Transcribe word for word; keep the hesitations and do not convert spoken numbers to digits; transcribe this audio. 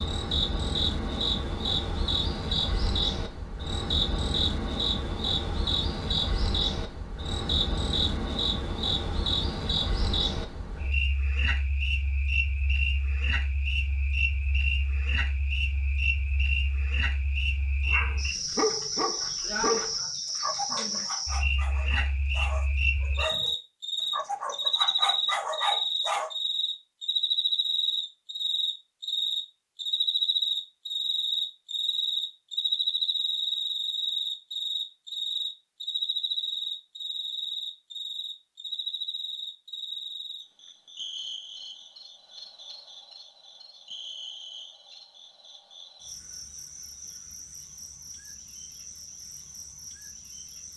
(no speech)